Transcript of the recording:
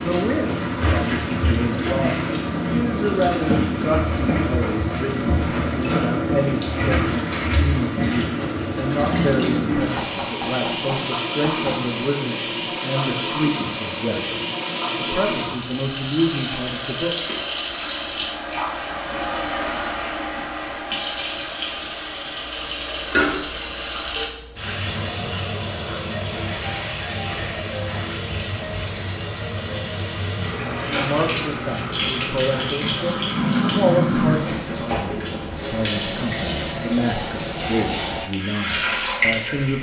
The wind comes between the faucet. Use a rather dusty clothes written heavy scheme and not very like both the strength of the written and the sweetness of judgment. The preface is the most amusing part of the book. Mark the fact that collecting all of Tarsus the mascot is July.